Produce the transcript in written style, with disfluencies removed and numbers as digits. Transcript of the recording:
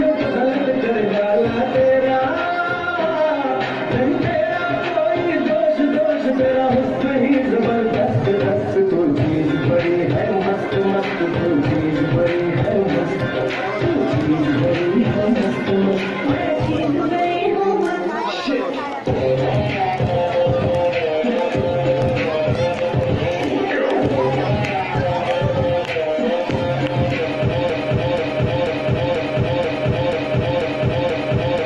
(no speech)